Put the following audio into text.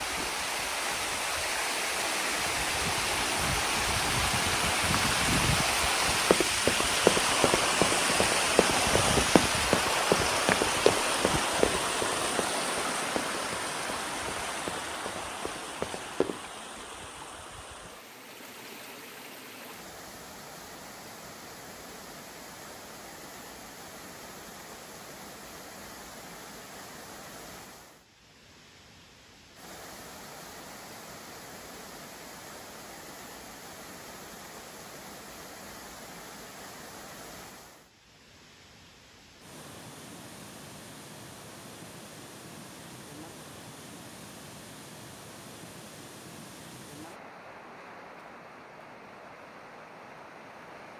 (no speech)